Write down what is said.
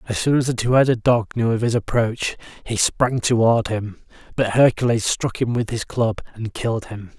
As soon as the two-headed dog knew of his approach, he sprang toward him, but Hercules struck him with his club and killed him.